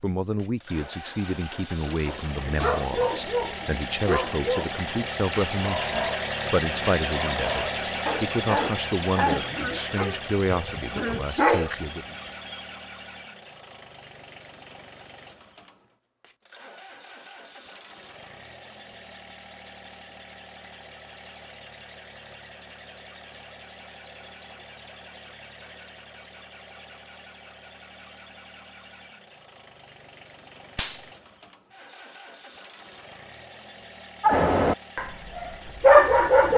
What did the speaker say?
For more than a week he had succeeded in keeping away from the memoirs, and he cherished hopes of a complete self-reformation. But in spite of his endeavor, he could not hush the wonder and strange curiosity that the last case he had written.